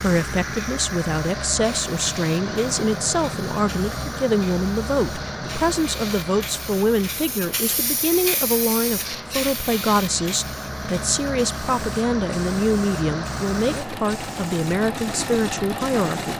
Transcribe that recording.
Her effectiveness without excess or strain is in itself an argument for giving women the vote. The presence of the Votes for Women figure is the beginning of a line of photoplay goddesses that serious propaganda in the new medium will make part of the American spiritual hierarchy.